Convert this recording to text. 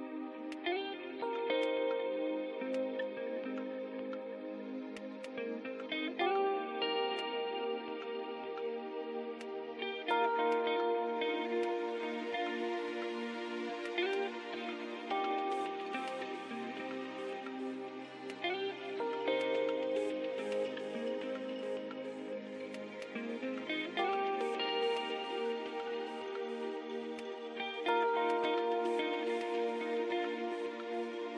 (no speech)